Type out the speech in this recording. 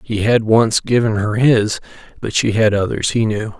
He had once given her his, but she had others, he knew.